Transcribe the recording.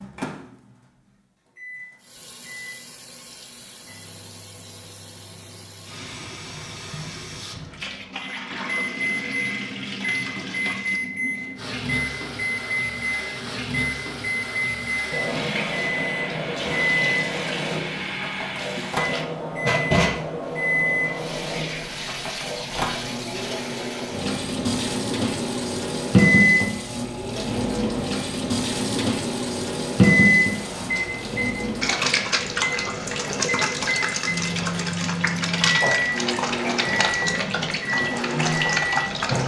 (no speech)